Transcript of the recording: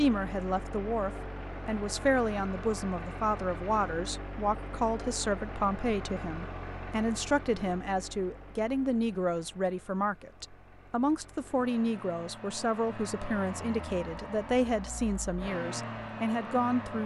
steamer had left the wharf, and was fairly on the bosom of the Father of Waters, Walker called his servant Pompey to him, and instructed him as to getting the Negroes ready for market. Amongst the 40 Negroes were several whose appearance indicated that they had seen some years, and had gone through